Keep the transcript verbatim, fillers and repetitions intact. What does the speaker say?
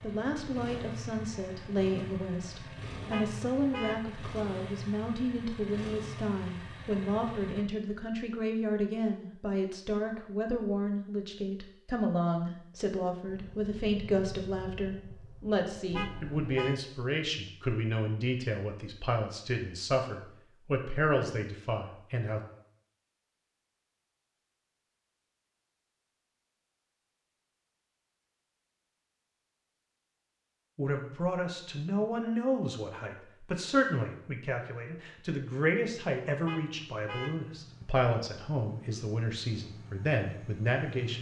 The last light of sunset lay in the west, and a sullen rack of cloud was mounting into the windless sky when Lawford entered the country graveyard again by its dark, weather-worn lich gate. "Come along," said Lawford, with a faint gust of laughter. "Let's see." It would be an inspiration could we know in detail what these pilots did and suffered, what perils they defied, and how would have brought us to no one knows what height, but certainly, we calculated, to the greatest height ever reached by a balloonist. Pilots at home is the winter season, for then, with navigation